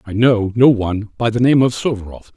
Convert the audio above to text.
I know no one by the name of Silverolf.